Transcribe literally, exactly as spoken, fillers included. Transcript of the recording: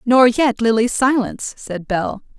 "Nor yet Lily's silence," said Belle.